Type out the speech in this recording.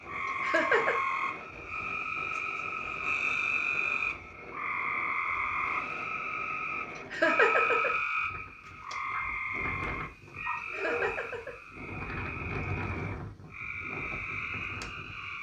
(no speech)